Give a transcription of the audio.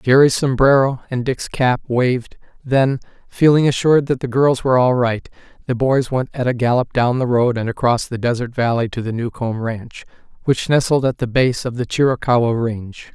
Gary's sombrero and Dick's cap waved. Then, feeling assured that the girls were all right, the boys went at a gallop down the road and across the desert valley to the Newcomb Ranch, which nestled at the base of the Chiricahua Range.